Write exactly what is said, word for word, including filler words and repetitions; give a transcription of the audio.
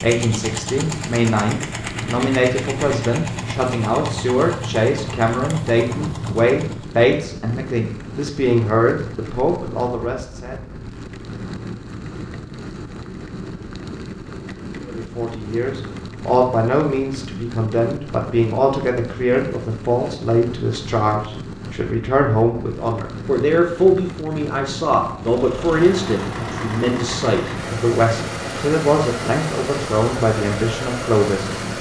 eighteen sixty, May ninth. Nominated for president, shutting out Seward, Chase, Cameron, Dayton, Wade, Bates, and McLean. This being heard, the Pope and all the rest said, forty years, ought by no means to be condemned, but being altogether cleared of the faults laid to his charge, should return home with honor. For there full before me I saw, though but for an instant, a tremendous sight of the West, till it was at length overthrown by the ambition of Clovis,